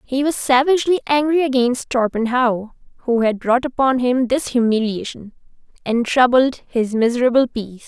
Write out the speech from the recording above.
He was savagely angry against Torpenhow, who had brought upon him this humiliation, and troubled his miserable peace.